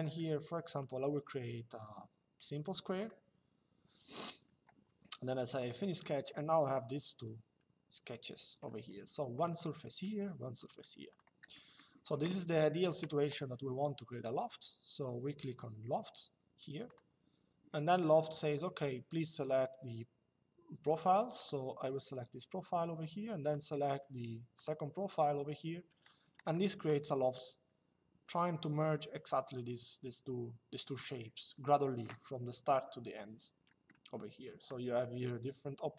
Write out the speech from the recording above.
And here, for example, I will create a simple square. And then I say finish sketch, and now I have these two sketches over here. So one surface here, one surface here. So this is the ideal situation that we want to create a loft. So we click on loft here, and then loft says, okay, please select the profiles. So I will select this profile over here, and then select the second profile over here, and this creates a loft, trying to merge exactly these two shapes gradually from the start to the ends over here. So you have here different